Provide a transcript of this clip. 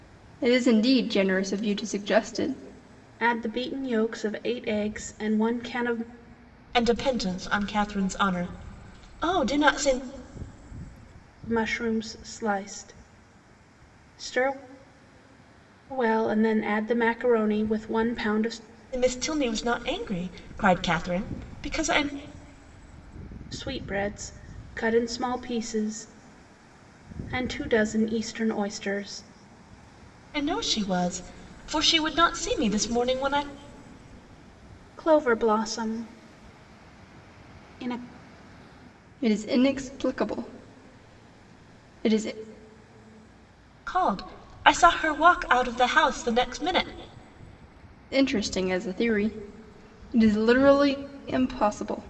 It is indeed generous of you to suggest it. Add the beaten yolks of 8 eggs and 1 can of... And a penance on Catherine's honor. Oh, do not say... Mushrooms sliced. Stir well and then add the macaroni with 1 pound of... Miss Tilney was not angry, cried Catherine, because I... Sweetbreads, cut in small pieces, and 2 dozen Eastern oysters. I know she was, for she would not see me this morning when I... Clover blossom. It is inexplicable. It is... Called. I saw her walk out of the house the next minute. Interesting as a theory. It is literally impossible.